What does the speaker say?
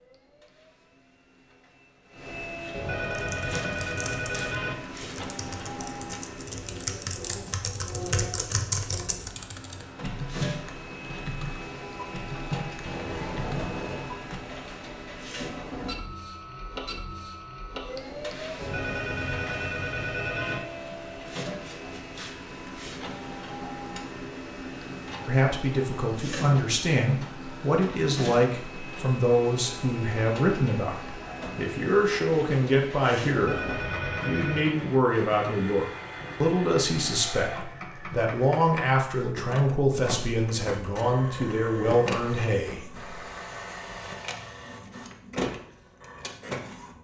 Perhaps be difficult to understand what it is like from those who have written about it. If your show can get by here, you needn't worry about New York. Little does he suspect that long after the tranquil thespians have gone to their well-earned hay,